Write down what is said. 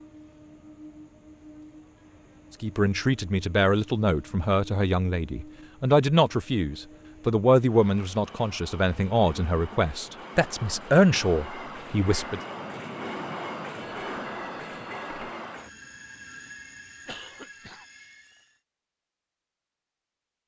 The keeper entreated me to bear a little note from her to her young lady, and I did not refuse, for the worthy woman was not conscious of anything odd in her request. "That's Miss Earnshaw," he whispered.